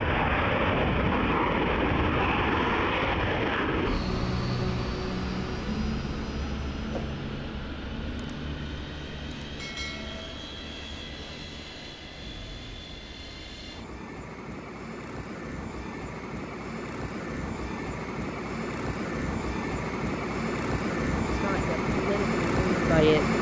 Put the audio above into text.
By it.